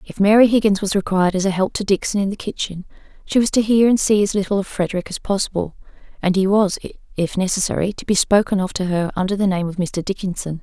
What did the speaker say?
If Mary Higgins was required as a help to Dixon in the kitchen, she was to hear and see as little of Frederick as possible, and he was, if necessary, to be spoken of to her under the name of Mr. Dickinson.